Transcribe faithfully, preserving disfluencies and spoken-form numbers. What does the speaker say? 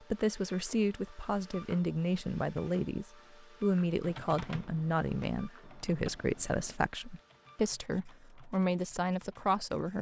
but this was received with positive indignation by the ladies, who immediately called him a naughty man, to his great satisfaction, kissed her, or made the sign of the cross over her